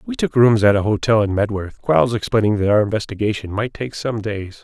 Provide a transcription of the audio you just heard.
We took rooms at a hotel in Medworth, Quarles explaining that our investigation might take some days.